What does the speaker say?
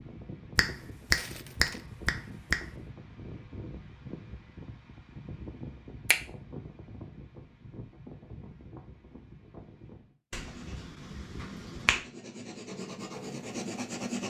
(no speech)